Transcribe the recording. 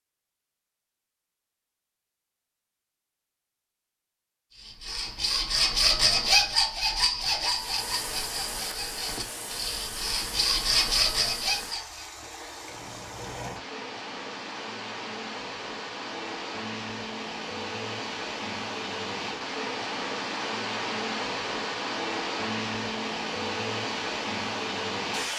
(no speech)